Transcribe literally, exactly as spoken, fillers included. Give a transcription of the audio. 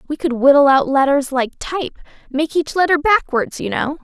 We could whittle out letters like type, make each letter backwards, you know.